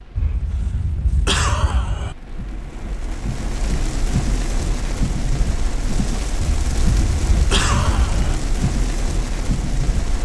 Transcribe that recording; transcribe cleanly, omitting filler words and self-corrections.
(no speech)